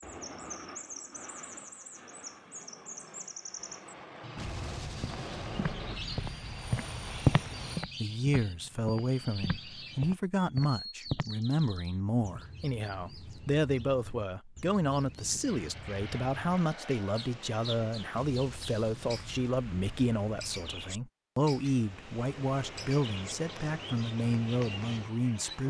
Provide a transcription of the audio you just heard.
The years fell away from him, and he forgot much, remembering more. Anyhow, there they both were, going on at the silliest rate about how much they loved each other and how the old fellow thought she loved Mickey and all that sort of thing. Low-eaved, whitewashed buildings set back from the main road among green spruce.